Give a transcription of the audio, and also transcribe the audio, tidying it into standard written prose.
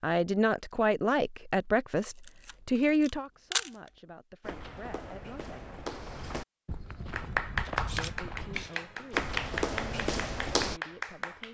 I did not quite like, at breakfast, to hear you talk so much about the French bread at luncheon. 1803, immediate publication.